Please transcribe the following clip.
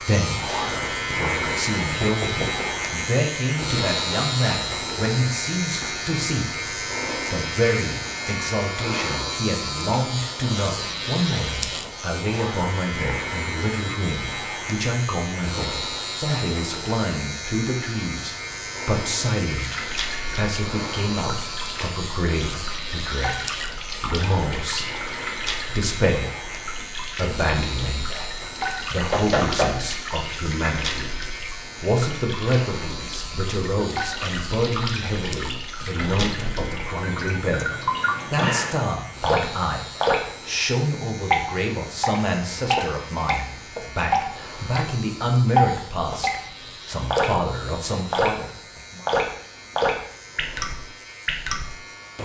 Then soon behold, there came to that young man, when he ceased to see, the very exaltation he had longed to know. One morning I lay upon my bed in the little room which I call my home. Something was flying through the trees, but silent, as if it came out of a grave regret, remorse, despair, abandonment, the hopelessness of humanity. Was it the breath of peace which arose and burdened heavily the note of the conquering bell? That star, thought I, shone over the grave of some ancestor of mine, back in the unmirrored past, some father of some father of mine.